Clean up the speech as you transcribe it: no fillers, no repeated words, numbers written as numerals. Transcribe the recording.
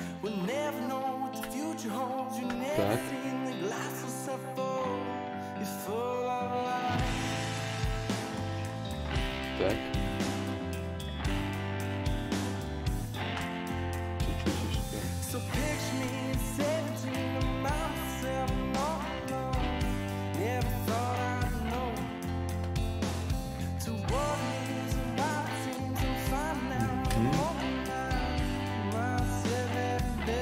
We'll never know what the future holds. You never seen the glass is so full. You're full of life. Так. So picture me at 17, I'm myself all alone. Never thought I'd know to what it is and why it seems I'm finding out.